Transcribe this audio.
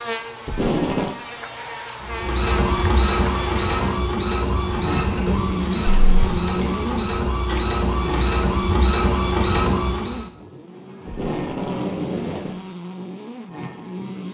(no speech)